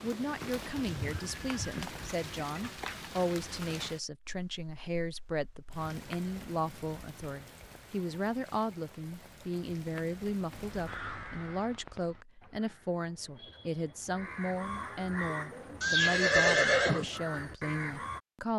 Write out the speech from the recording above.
"Would not your coming here displease him?" said John, always tenacious of trenching a hair's breadth upon any lawful authority. He was rather odd-looking, being invariably muffled up in a large cloak and a foreign sword. It had sunk more and more. The muddy bottom was showing plainly.